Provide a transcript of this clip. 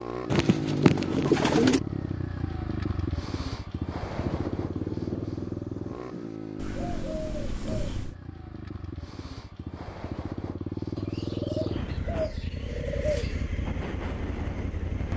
(no speech)